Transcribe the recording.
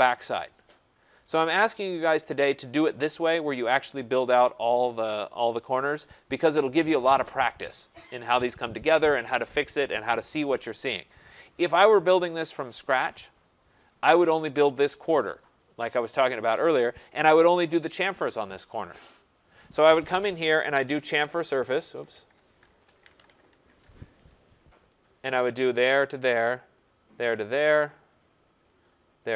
backside. So I'm asking you guys today to do it this way, where you actually build out all the corners, because it'll give you a lot of practice in how these come together and how to fix it and how to see what you're seeing. If I were building this from scratch, I would only build this quarter, like I was talking about earlier, and I would only do the chamfers on this corner. So I would come in here and I do chamfer surface, oops, and I would do there to there, there to there,